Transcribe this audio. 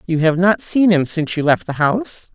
You have not seen him since you left the house?